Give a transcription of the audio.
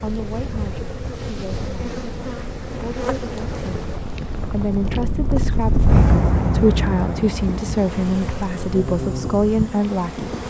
On the white margin he wrote a line, folded it with left hand, and then entrusted the scrap of paper to a child who seemed to serve him in the capacity both of scullion and lackey.